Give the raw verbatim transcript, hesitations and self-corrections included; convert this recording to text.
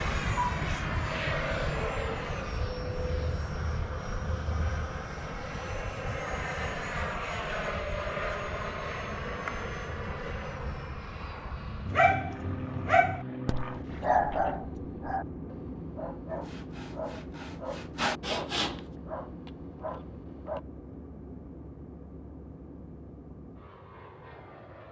(no speech)